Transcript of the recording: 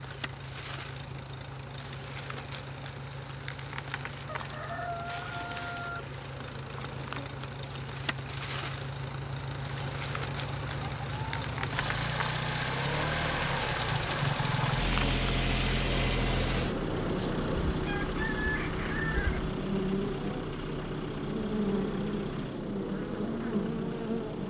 (no speech)